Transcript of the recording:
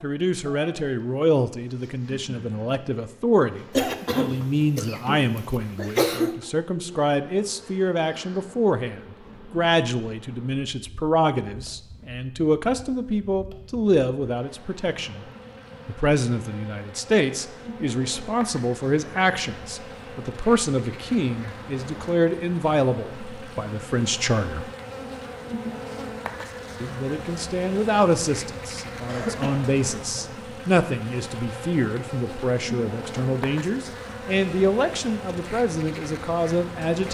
To reduce hereditary royalty to the condition of an elective authority, only means that I am acquainted with, or to circumscribe its sphere of action beforehand, gradually to diminish its prerogatives, and to accustom the people to live without its protection. The President of the United States is responsible for his actions, but the person of the King is declared inviolable by the French Charter. That it can stand without assistance on its own basis. Nothing is to be feared from the pressure of external dangers, and the election of the President is a cause of agitation